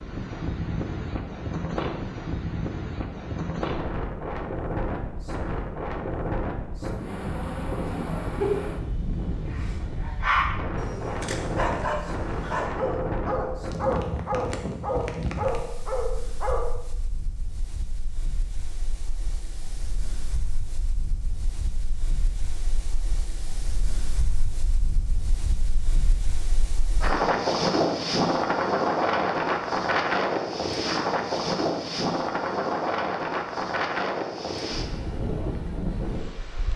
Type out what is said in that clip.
(no speech)